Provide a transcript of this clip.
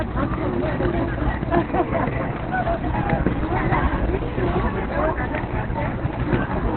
(no speech)